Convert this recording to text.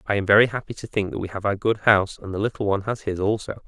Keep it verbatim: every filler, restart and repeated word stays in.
I am very happy to think that we have our good house, and the little one has his also.